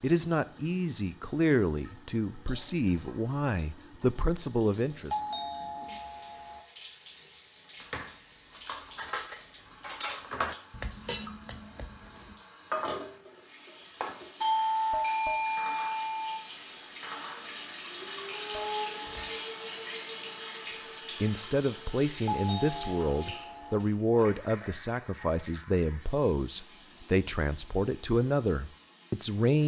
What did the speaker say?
It is not easy clearly to perceive why the principle of interest instead of placing in this world the reward of the sacrifices they impose, they transport it to another. Its range